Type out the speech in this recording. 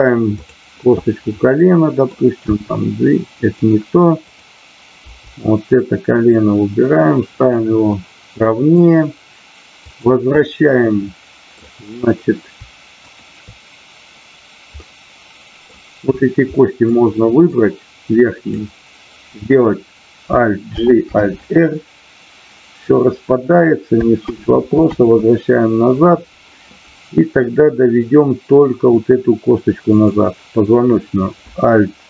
Ставим косточку колена, допустим, там 2, это не то. Вот это колено убираем, ставим его ровнее. Возвращаем, значит, вот эти кости можно выбрать, верхние, сделать Alt-G, Alt-R. Все распадается, не суть вопроса. Возвращаем назад. И тогда доведем только вот эту косточку назад, позвоночную. Alt